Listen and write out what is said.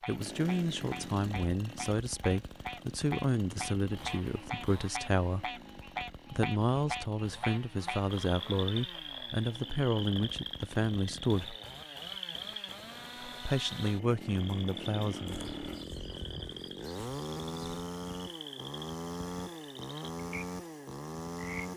It was during the short time when, so to speak, the two owned the soliditude of the Brutus Tower, that Miles told his friend of his father's outlawry and of the peril in which the family stood, patiently working among the flowers of it.